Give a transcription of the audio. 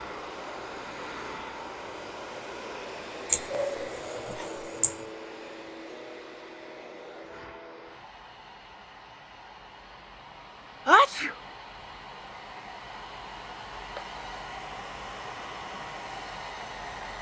(no speech)